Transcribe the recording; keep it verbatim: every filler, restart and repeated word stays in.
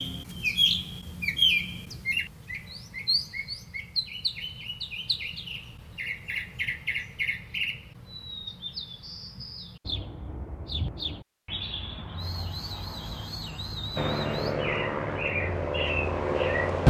(no speech)